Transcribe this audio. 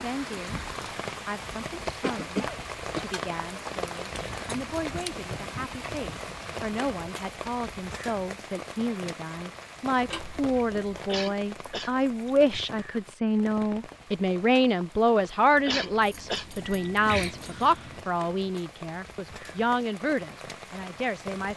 "Stand here. I've something to tell you," she began slowly, and the boy waited with a happy face, for no one had called him so since Melia died. "My poor little boy, I wish I could say no. It may rain and blow as hard as it likes between now and 6 o'clock, for all we need care. I was young and verdant, and I dare say my